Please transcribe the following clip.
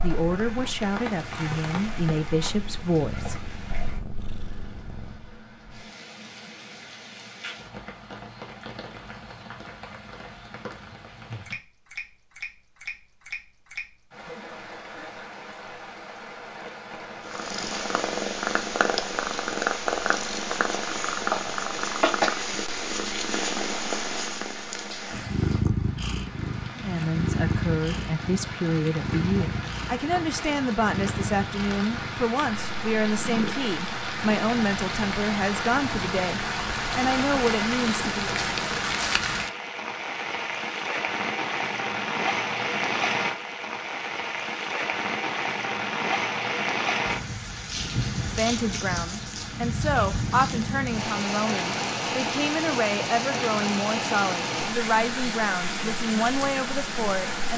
The order was shouted up to him in a bishop's voice. Famines occurred at this period of the year. I can understand the botanist this afternoon. For once, we are in the same key. My own mental temper has gone for the day, and I know what it means to be... vantage ground, and so, often turning upon the Romans, they came in array ever growing more solid, the rising ground, looking one way over the ford, and